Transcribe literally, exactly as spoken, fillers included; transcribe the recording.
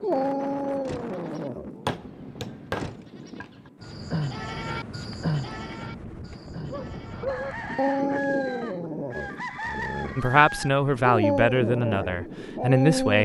Perhaps know her value better than another, and in this way